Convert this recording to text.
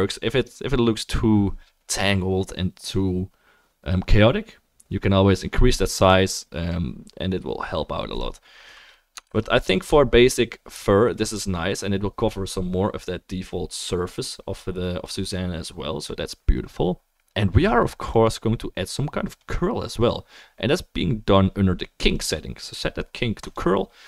works. If it looks too tangled and too chaotic, you can always increase that size, and it will help out a lot. But I think for basic fur, this is nice, and it will cover some more of that default surface of Susanna as well, so that's beautiful. And we are, of course, going to add some kind of curl as well, and that's being done under the kink settings. So set that kink to curl,